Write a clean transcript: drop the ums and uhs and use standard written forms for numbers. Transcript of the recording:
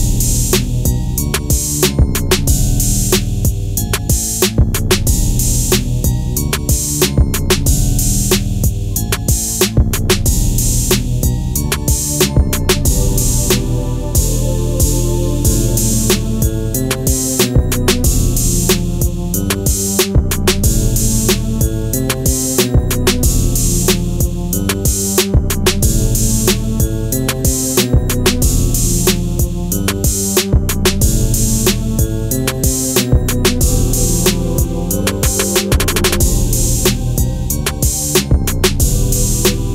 (no speech)